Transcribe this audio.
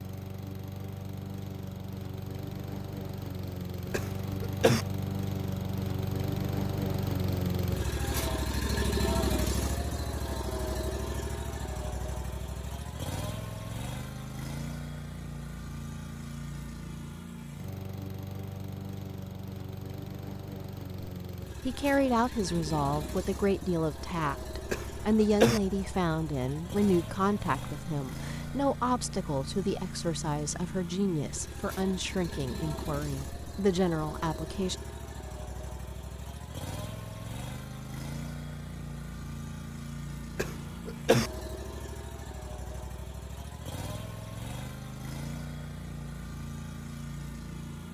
He carried out his resolve with a great deal of tact, and the young lady found in renewed contact with him no obstacle to the exercise of her genius for unshrinking inquiry, the general application.